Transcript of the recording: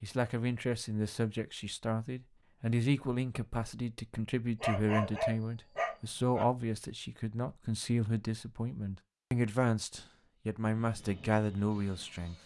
his lack of interest in the subject she started, and his equal incapacity to contribute to her entertainment was so obvious that she could not conceal her disappointment. Having advanced, yet my master gathered no real strength.